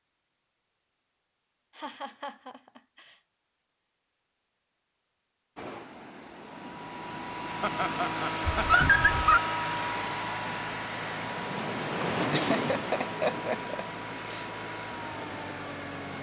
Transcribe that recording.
(no speech)